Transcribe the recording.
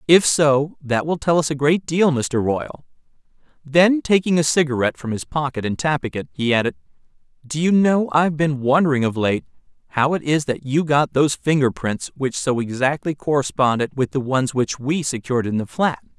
If so, that will tell us a great deal, Mr. Royal. Then, taking a cigarette from his pocket and tapping it, he added, "Do you know, I've been wondering of late how it is that you got those fingerprints which so exactly corresponded with the ones which we secured in the flat."